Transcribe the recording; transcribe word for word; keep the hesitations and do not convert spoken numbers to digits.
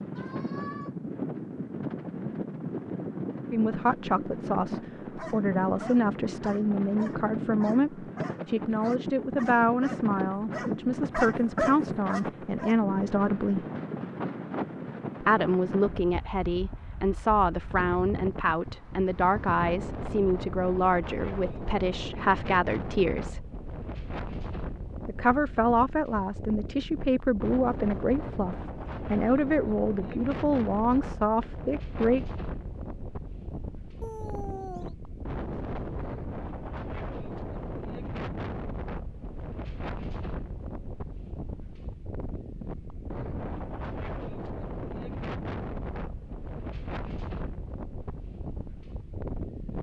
With hot chocolate sauce, ordered Allison after studying the menu card for a moment. She acknowledged it with a bow and a smile, which Missus Perkins pounced on and analyzed audibly. Adam was looking at Hetty and saw the frown and pout and the dark eyes seeming to grow larger with pettish, half-gathered tears. The cover fell off at last, and the tissue paper blew up in a great fluff, and out of it rolled a beautiful, long, soft, thick, great